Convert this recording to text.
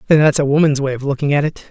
And that's a woman's way of looking at it.